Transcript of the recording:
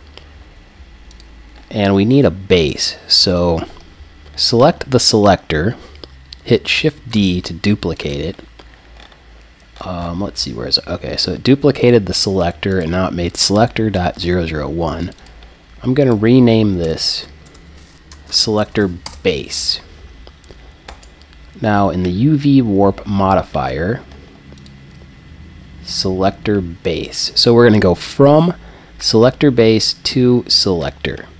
And we need a base. So select the selector, hit Shift D to duplicate it. Let's see, where is it? Okay, so it duplicated the selector and now it made selector.001. I'm going to rename this selector base. Now in the UV warp modifier, selector base. So we're going to go from selector base to selector.